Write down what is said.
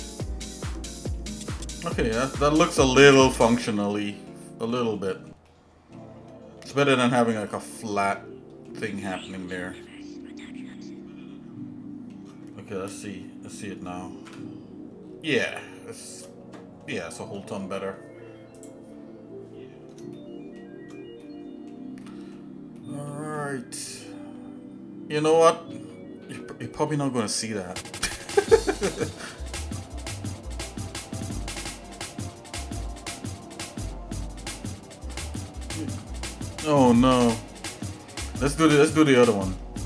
Okay, yeah, that looks a little functionally, a little bit. It's better than having like a flat thing happening there. Okay, let's see it now. Yeah, it's a whole ton better. Alright. You know what? You're probably not going to see that. Oh no. Let's do the other one.